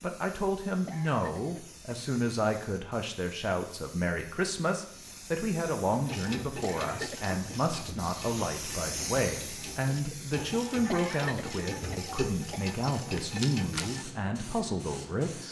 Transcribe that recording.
But I told him no, as soon as I could hush their shouts of Merry Christmas, that we had a long journey before us and must not alight by the way. And the children broke out with they couldn't make out this news and puzzled over it.